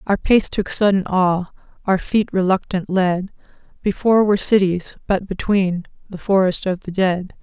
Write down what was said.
Our pace took sudden awe, our feet reluctant led. Before were cities, but between, the forest of the dead.